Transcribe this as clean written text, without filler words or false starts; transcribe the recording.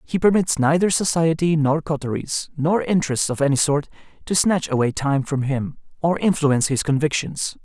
He permits neither society nor coteries, nor interests of any sort, to snatch away time from him or influence his convictions.